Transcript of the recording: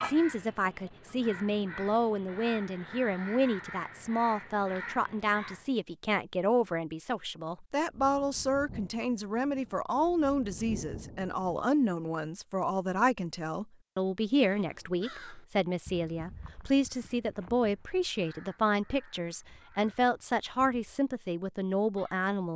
Seems as if I could see his mane blow in the wind and hear him whinny to that small feller trotting down to see if he can't get over and be sociable." "That bottle, sir, contains a remedy for all known diseases, and all unknown ones, for all that I can tell." "It'll be here next week," said Miss Celia, pleased to see that the boy appreciated the fine pictures and felt such hearty sympathy with the noble animal